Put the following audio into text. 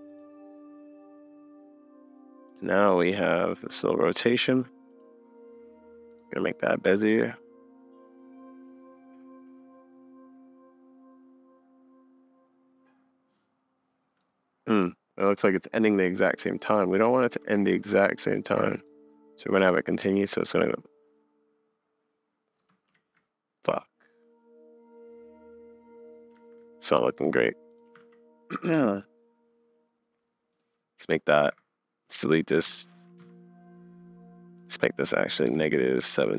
Now we have this little rotation. Gonna make that busier. It looks like it's ending the exact same time. We don't want it to end the exact same time. So we're gonna have it continue, so it's gonna go. Fuck. It's not looking great. Let's make that. Let's delete this. Let's make this actually -7.